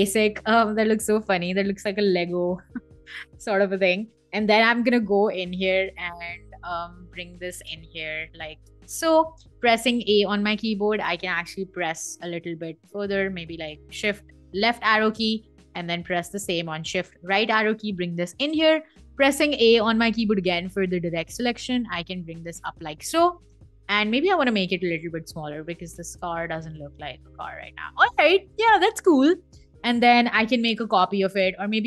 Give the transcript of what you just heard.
basic, that looks so funny. That looks like a Lego sort of a thing. And then I'm gonna go in here and bring this in here like so. Pressing A on my keyboard, I can actually press a little bit further, maybe like shift left arrow key, and then press the same on shift right arrow key, bring this in here. Pressing A on my keyboard again for the direct selection, I can bring this up like so. And maybe I want to make it a little bit smaller because this car doesn't look like a car right now. All right, yeah, that's cool. And then I can make a copy of it, or maybe